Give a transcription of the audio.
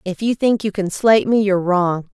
If you think you can slight me, you're wrong.